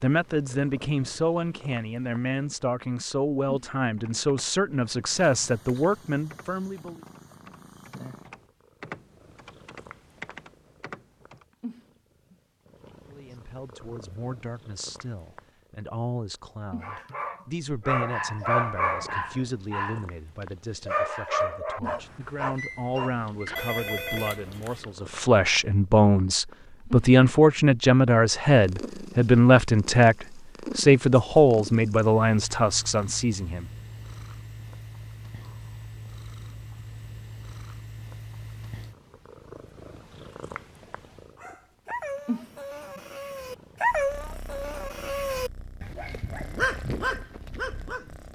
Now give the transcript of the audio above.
Their methods then became so uncanny and their man-stalking so well-timed and so certain of success that the workmen firmly believed. Impelled towards more darkness still, and all is cloud. These were bayonets and gun barrels confusedly illuminated by the distant reflection of the torch. The ground all round was covered with blood and morsels of flesh and bones, but the unfortunate Jemadar's head had been left intact, save for the holes made by the lion's tusks on seizing him.